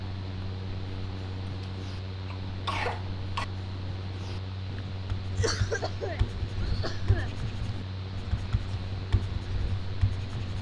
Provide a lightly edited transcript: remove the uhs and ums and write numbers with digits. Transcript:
(no speech)